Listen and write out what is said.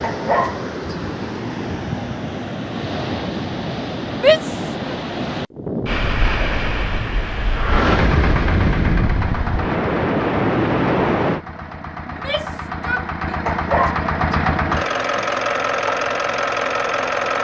(no speech)